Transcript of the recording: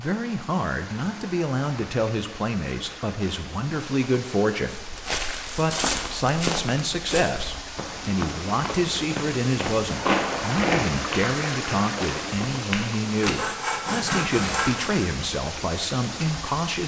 very hard not to be allowed to tell his playmates of his wonderfully good fortune. But silence meant success, and he locked his secret in his bosom, not even daring to talk with anyone he knew, lest he should betray himself by some incautious